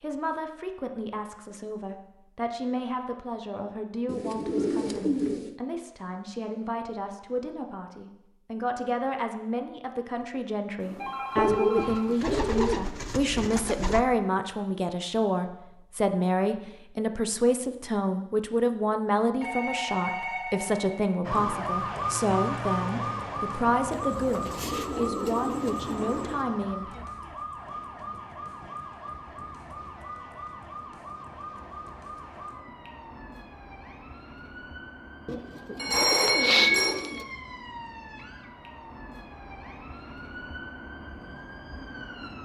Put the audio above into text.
His mother frequently asks us over, that she may have the pleasure of her dear Walter's company, and this time she had invited us to a dinner party, and got together as many of the country gentry as were within reach to meet us. "We shall miss it very much when we get ashore," said Mary, in a persuasive tone which would have won Melody from a shark, if such a thing were possible. "So, then, the prize of the good is one which no time may impair."